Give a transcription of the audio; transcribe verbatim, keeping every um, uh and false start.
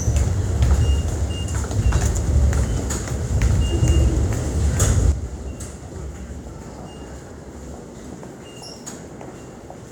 (no speech)